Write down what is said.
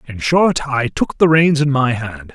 In short, I took the reins in my hand.